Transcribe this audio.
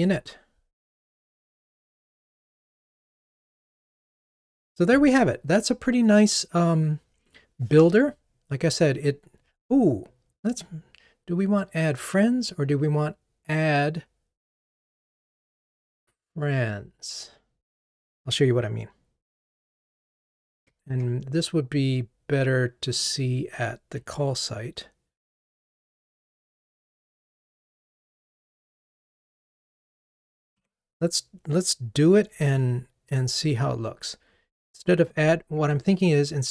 in it. So there we have it. That's a pretty nice builder. Like I said, do we want add friends or do we want add friends? I'll show you what I mean. And this would be better to see at the call site. Let's do it and see how it looks. Instead of add, what I'm thinking is